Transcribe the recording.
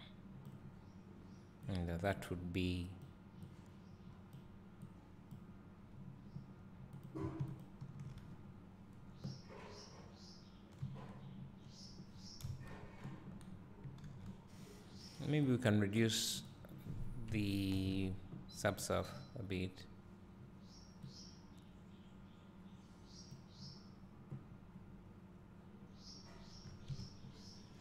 and that would be maybe we can reduce the subsurf a bit.